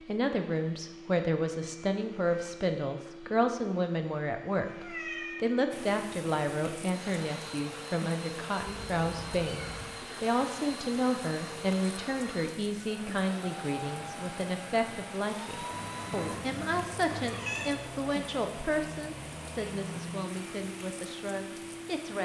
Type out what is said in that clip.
In other rooms, where there was a stunning row of spindles, girls and women were at work. They looked after Lyra and her nephew from under cotton Frau's bane. They all seemed to know her and returned her easy, kindly greetings with an effect of liking. "Oh, am I such an influential person?" said Mrs. Wilmington with a shrug. "It's